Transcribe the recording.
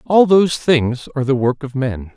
All those things are the work of men.